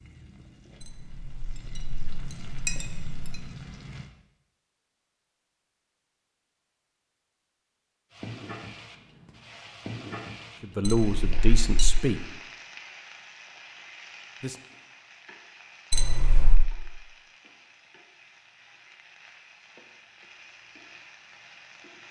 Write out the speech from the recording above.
The laws of decent speak. This...